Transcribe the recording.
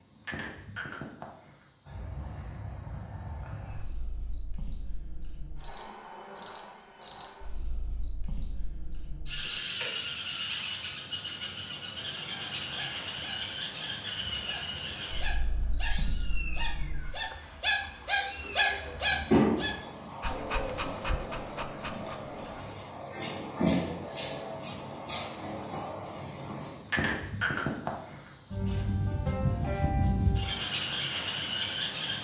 (no speech)